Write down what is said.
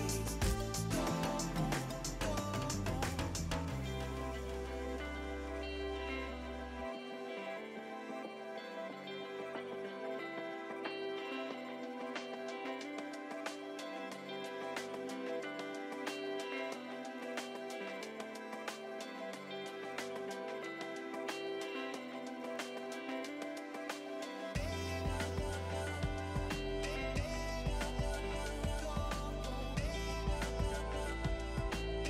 (no speech)